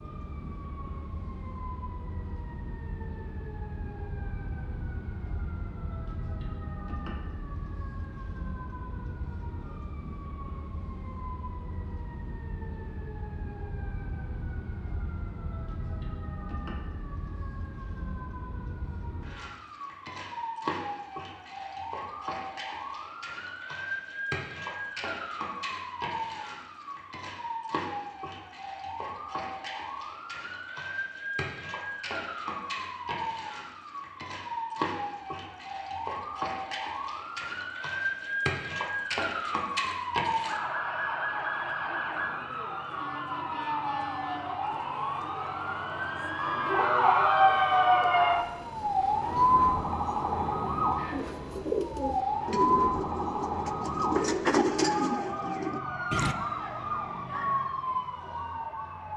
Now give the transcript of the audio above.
(no speech)